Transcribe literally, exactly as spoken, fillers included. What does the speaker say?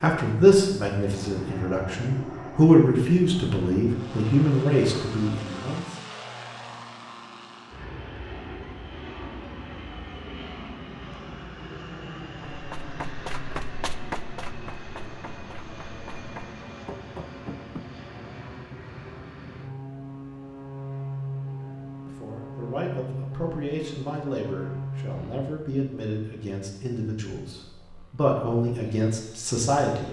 After this magnificent introduction, who would refuse to believe the human race to be the right of appropriation by labor shall never be admitted against individuals, but only against society.